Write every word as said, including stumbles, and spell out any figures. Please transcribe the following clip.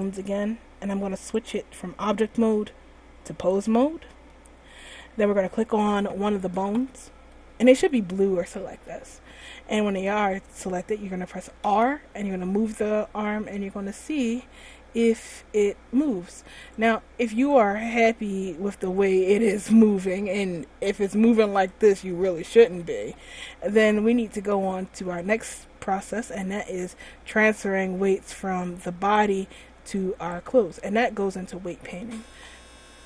again, and I'm going to switch it from object mode to pose mode. Then we're going to click on one of the bones, and they should be blue or so like this. And when they are selected, you're going to press R, and you're going to move the arm, and you're going to see if it moves. Now, if you are happy with the way it is moving, and if it's moving like this, you really shouldn't be, then we need to go on to our next process, and that is transferring weights from the body to our clothes, and that goes into weight painting.